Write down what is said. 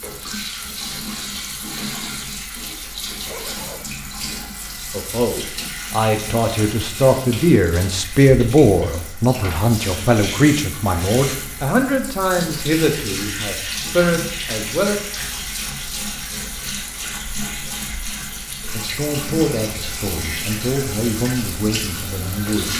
I taught you to stalk the deer and spear the boar, not to hunt your fellow creatures, my lord. 100 times hitherto have spirit as well as... The storm poured out his sword and told Haven was waiting for them in the woods.